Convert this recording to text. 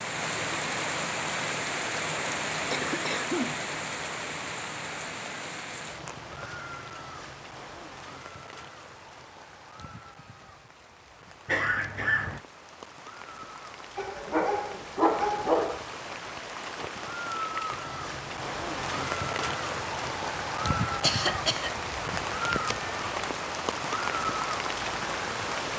(no speech)